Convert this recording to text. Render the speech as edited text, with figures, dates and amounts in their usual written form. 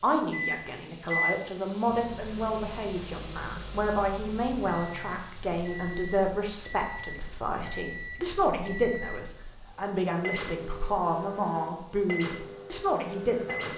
I knew Yevgeny Nikolaevich as a modest and well-behaved young man, whereby he may well attract, gain, and deserve respect in society. This morning he did notice, and began lisping "Papa, Maman, Boo." This morning he did notice,